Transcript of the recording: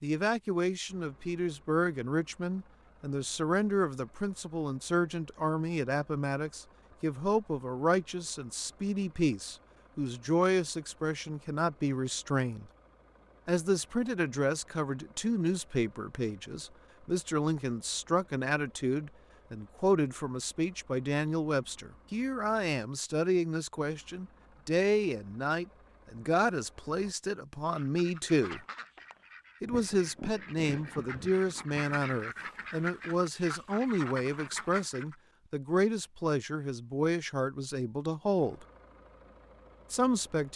The evacuation of Petersburg and Richmond and the surrender of the principal insurgent army at Appomattox give hope of a righteous and speedy peace whose joyous expression cannot be restrained. As this printed address covered 2 newspaper pages, Mr. Lincoln struck an attitude and quoted from a speech by Daniel Webster. "Here I am studying this question day and night, and God has placed it upon me too." It was his pet name for the dearest man on earth, and it was his only way of expressing the greatest pleasure his boyish heart was able to hold. Some spectators